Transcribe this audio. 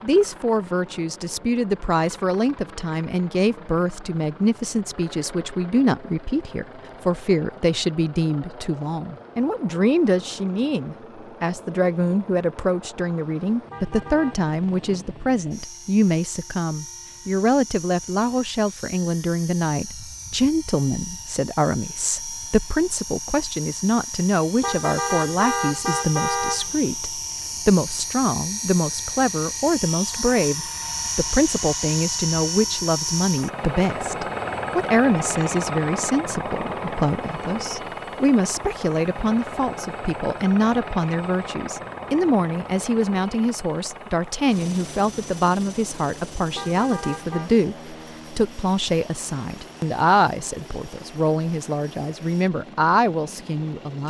These four virtues disputed the prize for a length of time and gave birth to magnificent speeches which we do not repeat here, for fear they should be deemed too long. "And what dream does she mean?" asked the dragoon who had approached during the reading. "But the third time, which is the present, you may succumb. Your relative left La Rochelle for England during the night." "Gentlemen," said Aramis, "the principal question is not to know which of our four lackeys is the most discreet, the most strong, the most clever, or the most brave. The principal thing is to know which loves money the best." "What Aramis says is very sensible," replied Athos. "We must speculate upon the faults of people and not upon their virtues." In the morning, as he was mounting his horse, D'Artagnan, who felt at the bottom of his heart a partiality for the Duke, took Planchet aside. "And I," said Porthos, rolling his large eyes, "remember, I will skin you alive."